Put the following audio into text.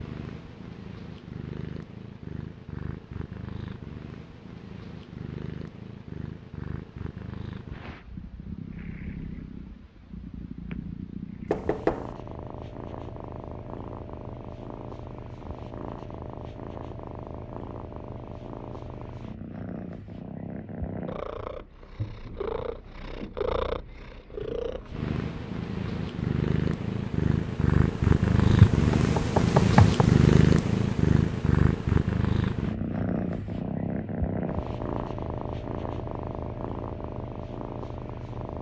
(no speech)